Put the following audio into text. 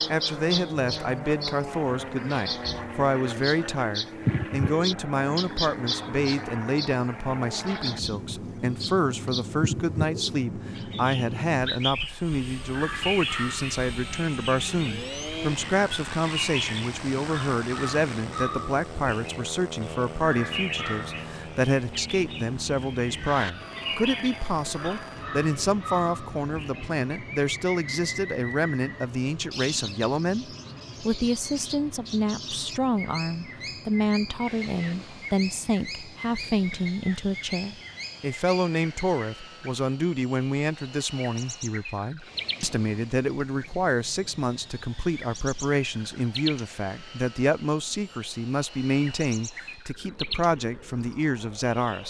After they had left, I bid Carthoris good night, for I was very tired, and going to my own apartments, bathed and lay down upon my sleeping silks and furs for the first good night's sleep I had had an opportunity to look forward to since I had returned to Barsoom. From scraps of conversation which we overheard, it was evident that the black pirates were searching for a party of fugitives that had escaped them several days prior. Could it be possible that in some far-off corner of the planet there still existed a remnant of the ancient race of yellow men? With the assistance of Nap's strong arm, the man tottered in, then sank, half-fainting, into a chair. A fellow named Toreth was on duty when we entered this morning, he replied. Estimated that it would require 6 months to complete our preparations in view of the fact that the utmost secrecy must be maintained to keep the project from the ears of Zadaris.